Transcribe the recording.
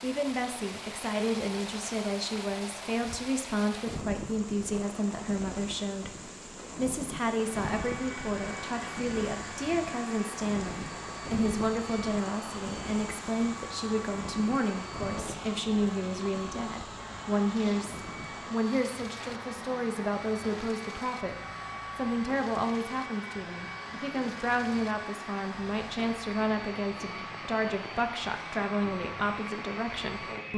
Even Bessie, excited and interested as she was, failed to respond with quite the enthusiasm that her mother showed. Mrs. Hattie saw every reporter talk freely of dear Cousin Stanley and his wonderful generosity, and explained that she would go into mourning, of course, if she knew he was really dead. One hears such dreadful stories about those who oppose the prophet. Something terrible always happens to them. If he comes browsing about this farm, he might chance to run up against a charge of buckshot traveling in the opposite direction.